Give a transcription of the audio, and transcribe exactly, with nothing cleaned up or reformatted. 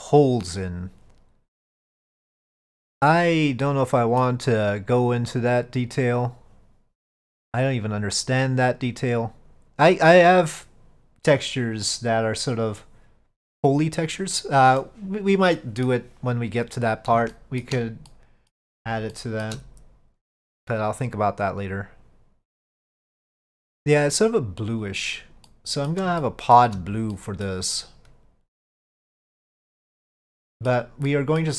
holes in. I don't know if I want to go into that detail. I don't even understand that detail. I, I have textures that are sort of holy textures. Uh, we, we might do it when we get to that part. We could add it to that. But I'll think about that later. Yeah, it's sort of a bluish. So I'm going to have a pod blue for this. But we are going to